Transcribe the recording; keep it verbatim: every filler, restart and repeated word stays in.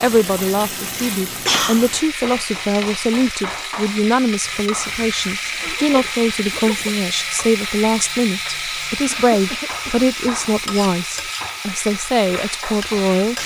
Everybody laughed at Phoebe, and the two philosophers were saluted with unanimous felicitation. Do not go to the concierge save at the last minute. It is brave, but it is not wise. As they say at Port Royal,